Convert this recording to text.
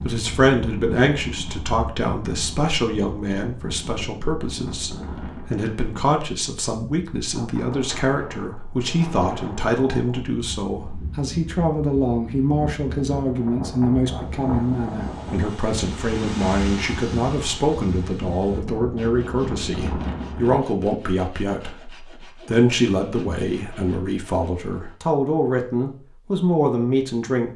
But his friend had been anxious to talk down this special young man for special purposes, and had been conscious of some weakness in the other's character which he thought entitled him to do so. As he travelled along, he marshalled his arguments in the most becoming manner. In her present frame of mind, she could not have spoken to the doll with ordinary courtesy. "Your uncle won't be up yet." Then she led the way, and Marie followed her. Told or written was more than meat and drink